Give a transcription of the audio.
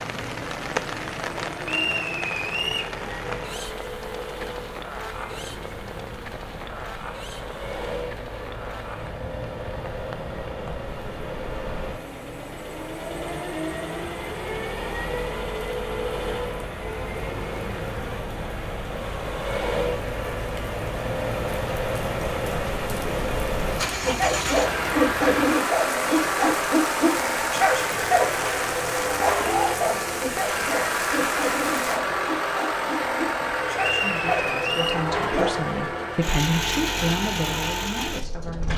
Depending chiefly on the ability of the knowledge of our